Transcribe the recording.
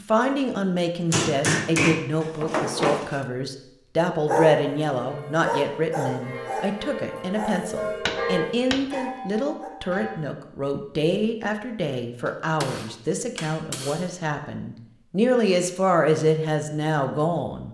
Finding on Macon's desk a big notebook with soft covers, dappled red and yellow, not yet written in, I took it and a pencil, and in the little turret nook wrote day after day for hours this account of what has happened, nearly as far as it has now gone.